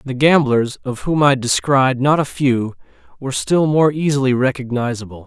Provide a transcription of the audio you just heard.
The gamblers, of whom I descried not a few, were still more easily recognizable.